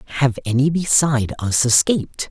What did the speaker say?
Have any beside us escaped?